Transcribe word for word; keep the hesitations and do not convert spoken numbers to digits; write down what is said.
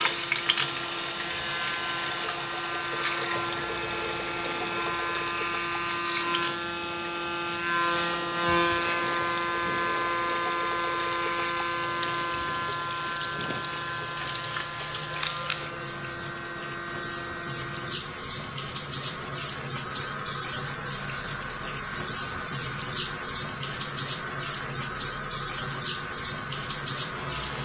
(no speech)